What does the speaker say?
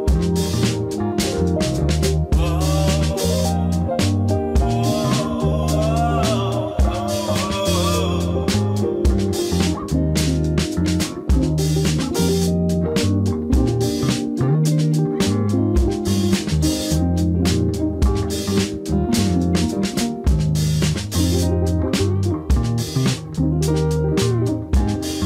(no speech)